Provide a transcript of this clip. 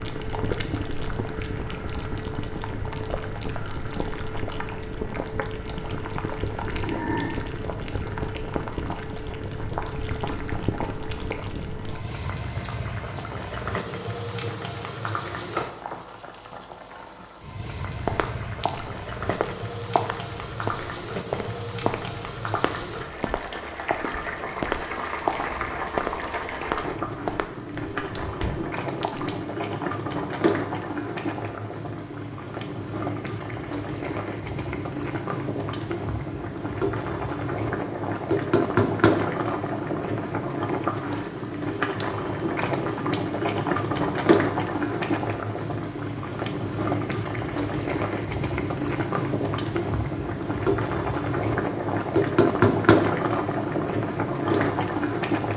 (no speech)